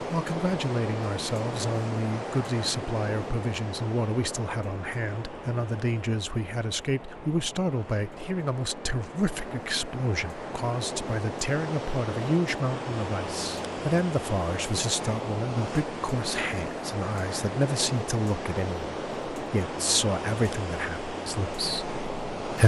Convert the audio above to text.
While congratulating ourselves on the goodly supply of provisions and water we still had on hand, and other dangers we had escaped, we were startled by hearing a most terrific explosion caused by the tearing apart of a huge mountain of ice. Madame Defarge was a stout woman with big coarse hands and eyes that never seemed to look at anyone, yet saw everything that happened. His lips